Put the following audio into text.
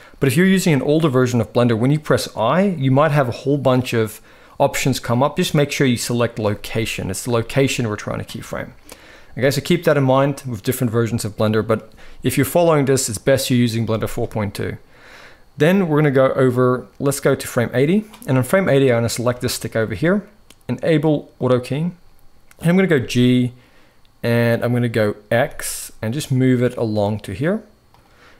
But if you're using an older version of Blender, when you press I, you might have a whole bunch of options come up. Just make sure you select location. It's the location we're trying to keyframe. Okay, so keep that in mind with different versions of Blender, but if you're following this, it's best you're using Blender 4.2. Then we're gonna go over, let's go to frame 80. And on frame 80, I'm gonna select this stick over here, enable auto keying. And I'm gonna go G, and I'm gonna go X, and just move it along to here.